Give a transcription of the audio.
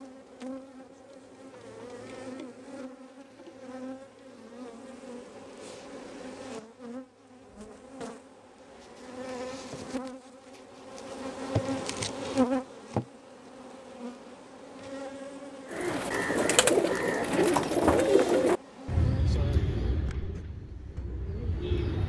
(no speech)